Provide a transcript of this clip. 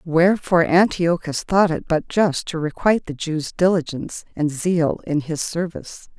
Wherefore Antiochus thought it but just to requite the Jews' diligence and zeal in his service.